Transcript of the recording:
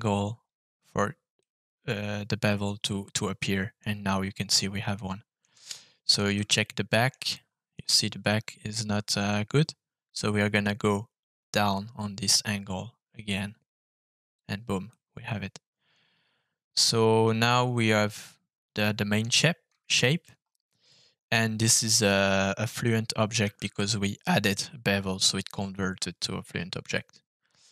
goal for the bevel to appear, and now you can see we have one. So you check the back, you see the back is not good, so we are gonna go down on this angle again, and boom, we have it. So now we have the main shape, and this is a fluent object because we added a bevel, so it converted to a fluent object.